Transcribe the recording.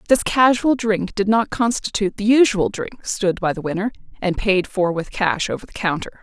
This casual drink did not constitute the usual drink stood by the winner and paid for with cash over the counter.